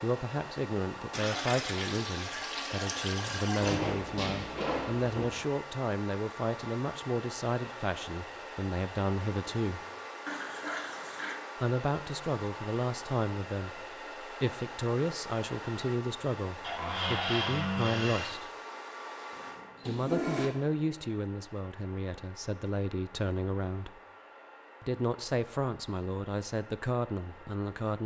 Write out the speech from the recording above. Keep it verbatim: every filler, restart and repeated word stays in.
You are perhaps ignorant that they are fighting in England, added she, with a melancholy smile, and that in a short time they will fight in a much more decided fashion than they have done hitherto. I am about to struggle for the last time with them. If victorious, I shall continue the struggle. If beaten, I am lost. Your mother can be of no use to you in this world, Henrietta, said the lady, turning around. I did not say France, my lord, I said the cardinal, and the cardinal